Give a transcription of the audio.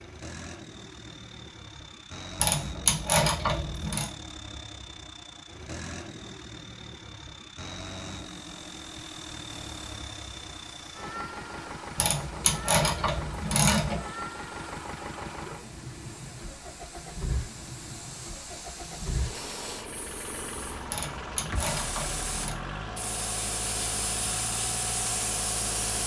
(no speech)